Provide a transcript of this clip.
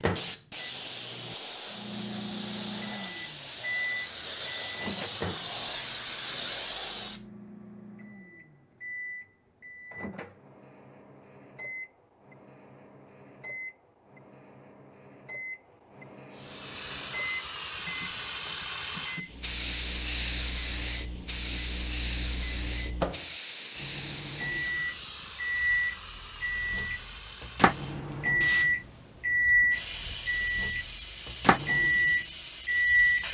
(no speech)